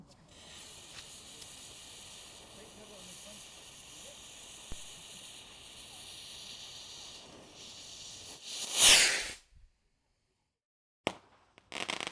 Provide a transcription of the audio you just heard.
(no speech)